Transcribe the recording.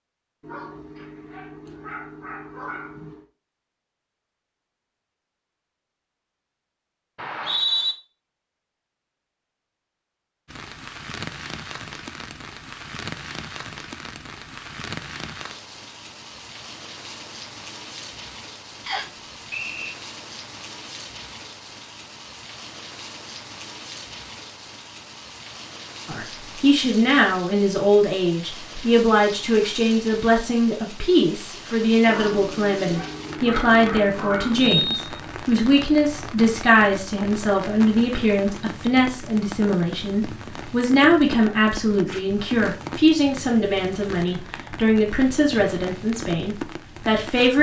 He should now, in his old age, be obliged to exchange the blessing of peace for the inevitable calamity. He applied therefore to James, whose weakness, disguised to himself under the appearance of finesse and dissimulation, was now become absolutely incurable. Refusing some demands of money during the prince's residence in Spain, that favourite